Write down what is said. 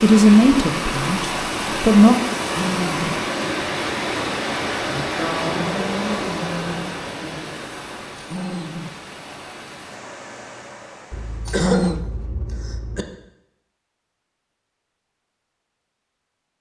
It is a native plant, but not